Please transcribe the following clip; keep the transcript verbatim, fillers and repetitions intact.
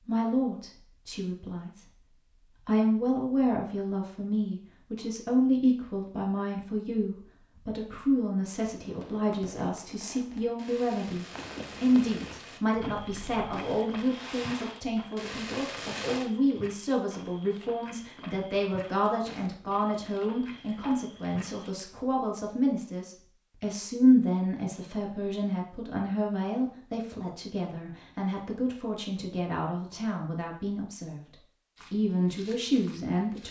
"My lord," she replied, "I am well aware of your love for me, which is only equalled by mine for you; but a cruel necessity obliges us to seek the only remedy." Indeed, might it not be said of all the good things obtained for the people, of all really serviceable reforms, that they were gathered and garnered home in consequence of the squabbles of ministers? As soon, then, as the fair Persian had put on her veil, they fled together, and had the good fortune to get out of the town without being observed, even to their shoes and the turban.